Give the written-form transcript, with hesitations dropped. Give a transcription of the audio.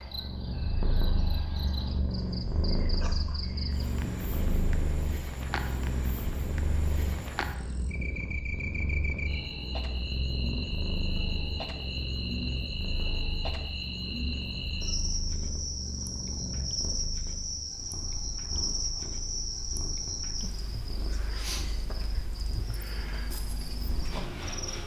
(no speech)